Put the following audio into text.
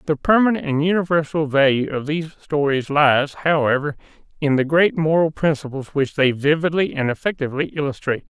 The permanent and universal value of these stories lies, however, in the great moral principles which they vividly and effectively illustrate.